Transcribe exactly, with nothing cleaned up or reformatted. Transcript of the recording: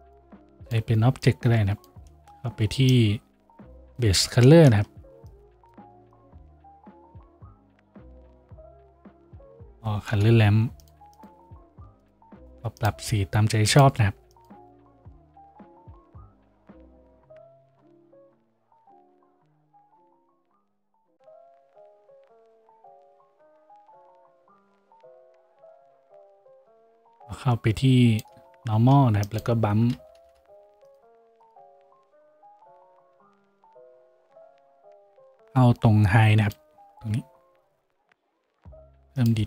ใช้เป็น Object ก็ได้นะครับเข้าไปที่ Base Color นะครับอ๋อ Color Lamp ก็ปรับสีตามใจชอบนะครับเข้าไปที่ normal นะครับแล้วก็บัมป์เอาตรง high นะครับตรงนี้เพิ่มดี